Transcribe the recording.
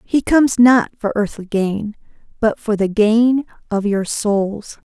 He comes not for earthly gain, but for the gain of your souls.